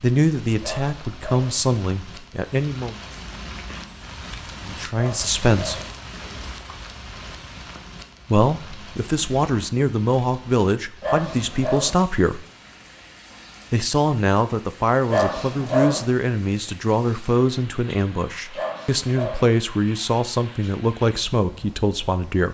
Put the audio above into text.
They knew that the attack would come suddenly at any moment. Trying suspense. Well, if this water is near the Mohawk village, why did these people stop here? They saw now that the fire was a clever ruse of their enemies to draw their foes into an ambush. Just near the place where you saw something that looked like smoke, he told Spotted Deer.